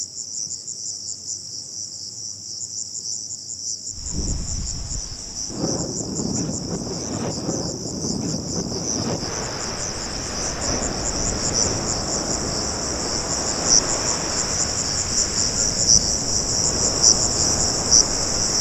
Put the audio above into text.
(no speech)